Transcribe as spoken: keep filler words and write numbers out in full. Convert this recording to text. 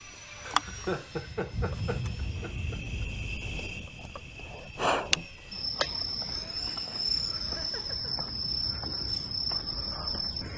(no speech)